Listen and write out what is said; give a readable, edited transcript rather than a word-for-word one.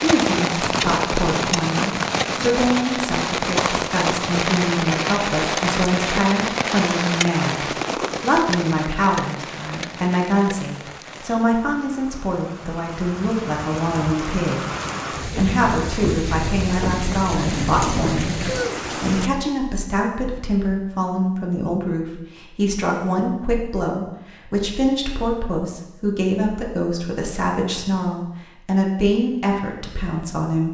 Museums start forthcoming, so they may substitute discuss continuing their helpless as well as tired, funny, and mad. Luckily my powder is dry, and my gun safe, so my fun isn't spoiled, though I do look like a wallowing pig. And Howard too, if I pay my last dollar and bought one. And catching up a stout bit of timber fallen from the old roof, he struck one quick blow, which finished poor Puss, who gave up the ghost with a savage snarl and a vain effort to pounce on him.